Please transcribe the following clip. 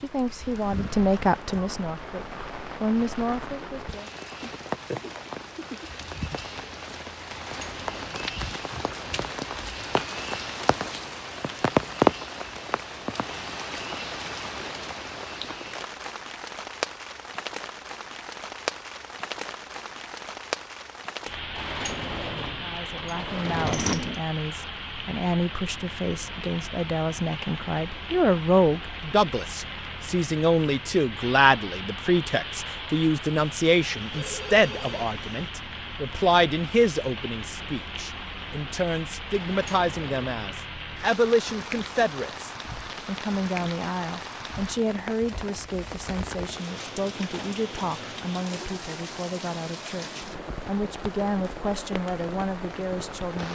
He thinks he wanted to make up to Miss Northcote when Miss Northcote was just... eyes of laughing malice into Annie's, and Annie pushed her face against Idela's neck and cried, "You're a rogue." Douglas, seizing only too gladly the pretext to use denunciation instead of argument, replied in his opening speech, in turn stigmatizing them as abolition Confederates, and coming down the aisle, and she had hurried to escape the sensation which broke into eager talk among the people before they got out of church, and which began with question whether one of the garish children